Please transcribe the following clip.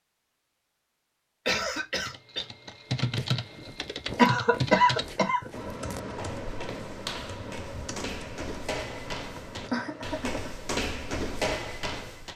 (no speech)